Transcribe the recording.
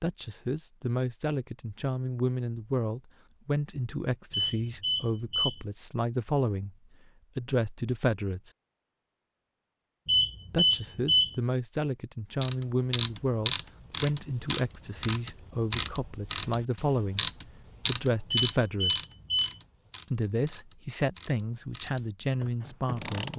Duchesses, the most delicate and charming women in the world, went into ecstasies over couplets like the following, addressed to the Federates. Duchesses, the most delicate and charming women in the world, went into ecstasies over couplets like the following, addressed to the Federates. And to this, he said things which had the genuine sparkling